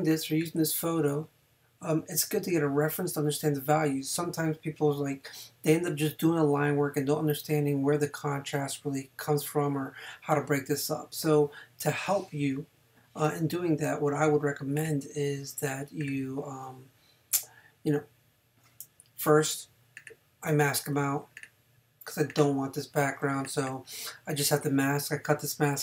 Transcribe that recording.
this or using this photo, it's good to get a reference to understand the values. Sometimes people they end up just doing a line work and don't understanding where the contrast really comes from or how to break this up. So to help you in doing that, what I would recommend is that you, first I mask them out because I don't want this background. So I just have the mask. I cut this mask